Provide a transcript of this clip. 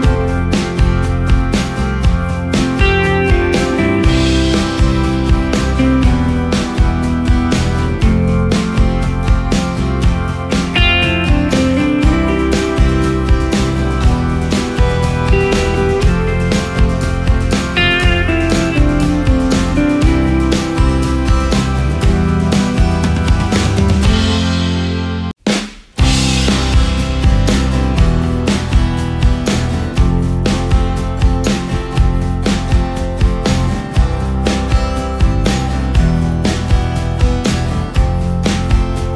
(no speech)